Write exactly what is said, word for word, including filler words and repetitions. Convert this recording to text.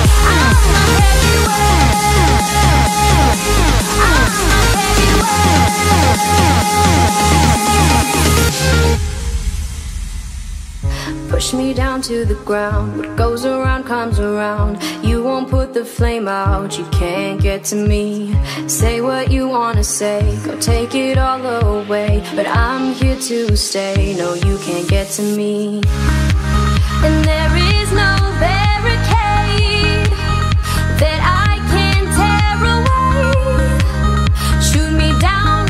Push me down to the ground. What goes around comes around. You won't put the flame out, you can't get to me. Say what you wanna say, go take it all away, but I'm here to stay. No, you can't get to me. And there is no barricade that I can tear away. Shoot me down,